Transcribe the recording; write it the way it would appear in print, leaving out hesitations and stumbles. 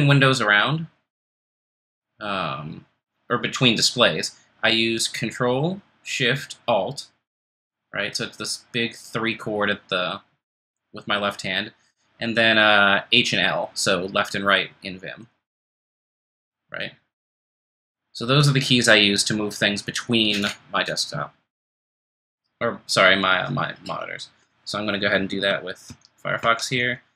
windows around, or between displays, I use Control, Shift, Alt, right? So it's this big 3 chord with my left hand, and then H and L, so left and right in Vim, right? So those are the keys I use to move things between my desktop, or sorry, my monitors. So I'm going to go ahead and do that with Firefox here.